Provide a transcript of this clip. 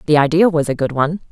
The idea was a good one.